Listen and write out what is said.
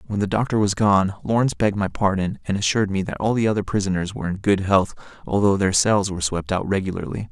When the doctor was gone, Lawrence begged my pardon and assured me that all the other prisoners were in good health, although their cells were swept out regularly.